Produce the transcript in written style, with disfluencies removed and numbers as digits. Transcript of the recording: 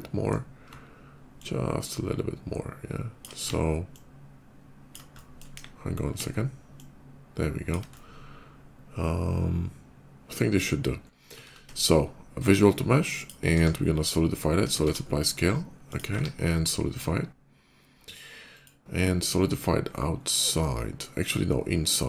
more. Just a little bit more, yeah. So, hang on a second. There we go. I think this should do. So, a visual to mesh, and we're gonna solidify that. So let's apply scale, okay, and solidify it. And solidify it outside. Actually, no, inside.